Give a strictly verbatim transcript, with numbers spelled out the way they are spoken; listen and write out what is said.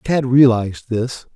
Tad realized this